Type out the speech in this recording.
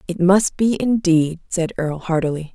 "It must be indeed," said Earl heartily.